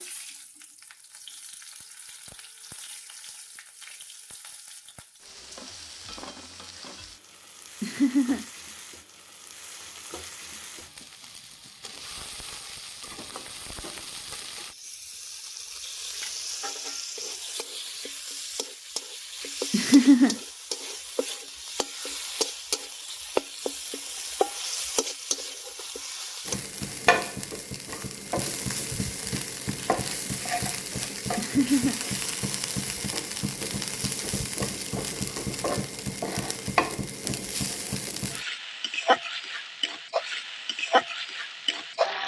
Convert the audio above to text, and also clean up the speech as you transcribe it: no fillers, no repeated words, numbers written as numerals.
(no speech)